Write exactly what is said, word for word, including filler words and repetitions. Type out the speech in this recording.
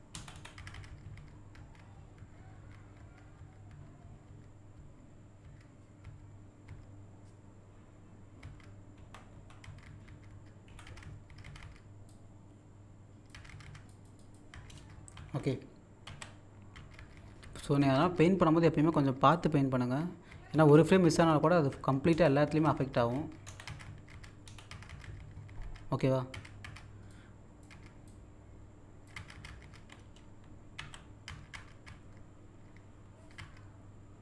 Okay, so நீங்கள் அதனால் paint பண்ணும்போது எப்பயுமே கொஞ்சம் பார்த்து பெயிண்ட் பண்ணுங்கள். ஏன்னா ஒரு ஃப்ரேம் மிஸ் ஆனால் கூட அது கம்ப்ளீட்டாக எல்லாத்துலேயுமே அஃபெக்ட் ஆகும். ஓகேவா?